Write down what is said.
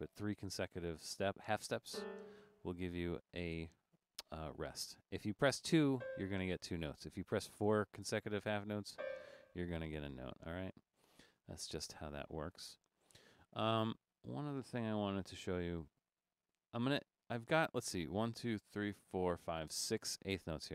but 3 consecutive half steps will give you a rest. If you press 2, you're going to get 2 notes. If you press 4 consecutive half notes, you're going to get a note. All right, that's just how that works. One other thing I wanted to show you, I've got, let's see, 1, 2, 3, 4, 5, 6 eighth notes here.